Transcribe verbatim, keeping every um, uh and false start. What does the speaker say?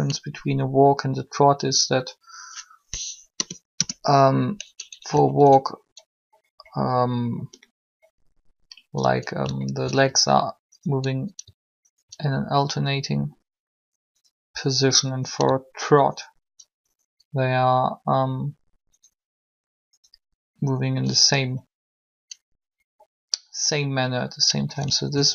The difference between a walk and a trot is that um, for a walk, um, like um, the legs are moving in an alternating position, and for a trot they are um, moving in the same same manner at the same time. So this